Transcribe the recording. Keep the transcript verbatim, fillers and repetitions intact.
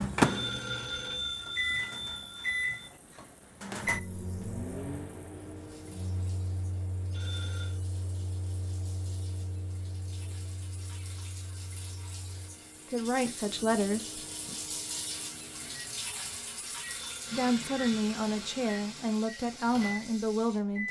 To write such letters. Dan suddenly on a chair and looked at Alma in bewilderment.